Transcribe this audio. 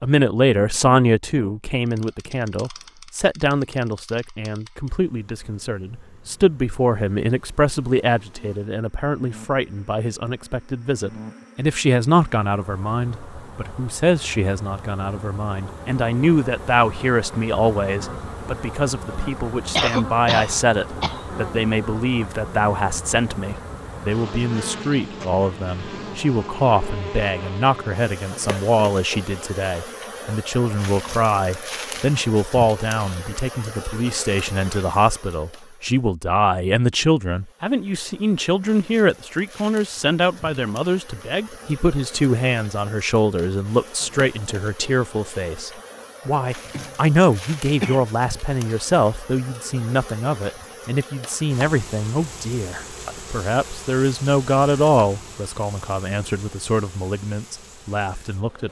A minute later, Sonia, too, came in with the candle, set down the candlestick, and, completely disconcerted, stood before him inexpressibly agitated and apparently frightened by his unexpected visit. And if she has not gone out of her mind, but who says she has not gone out of her mind? And I knew that thou hearest me always, but because of the people which stand by I said it, that they may believe that thou hast sent me. They will be in the street, all of them. She will cough and beg and knock her head against some wall as she did today, and the children will cry. Then she will fall down and be taken to the police station and to the hospital. She will die, and the children. Haven't you seen children here at the street corners sent out by their mothers to beg? He put his 2 hands on her shoulders and looked straight into her tearful face. Why, I know you gave your last penny yourself, though you'd seen nothing of it, and if you'd seen everything, oh dear. Perhaps there is no God at all, Raskolnikov answered with a sort of malignance, laughed, and looked at